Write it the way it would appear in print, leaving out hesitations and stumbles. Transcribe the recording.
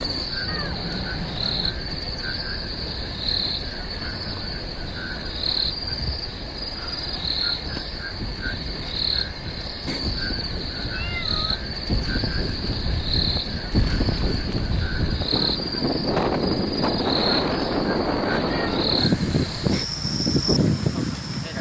(no speech)